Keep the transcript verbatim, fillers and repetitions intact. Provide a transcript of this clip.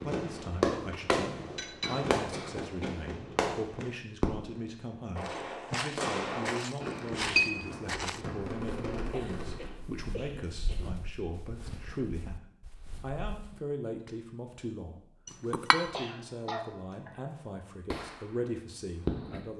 By this time, I should think, either my success is made, or permission is granted me to come home, and if so, I will not long receive this letter before I make my appointments, which will make us, I am sure, both truly happy. I am very lately from off Toulon, where thirteen sail of the line and five frigates are ready for sea, and other